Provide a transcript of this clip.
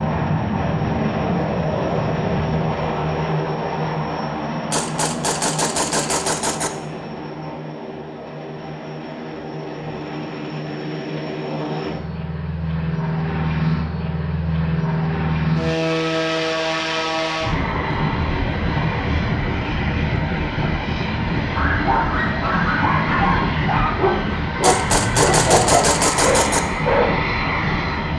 (no speech)